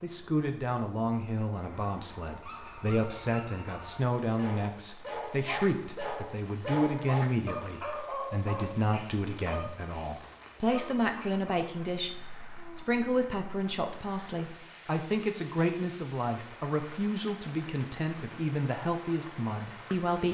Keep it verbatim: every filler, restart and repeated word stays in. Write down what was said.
They scooted down a long hill on a bobsled. They upset and got snow down their necks. They shrieked that they would do it again immediately, and they did not do it again at all. Place the mackerel in a baking dish. Sprinkle with pepper and chopped parsley. I think it's a greatness of life, a refusal to be content with even the healthiest mud. Be well be.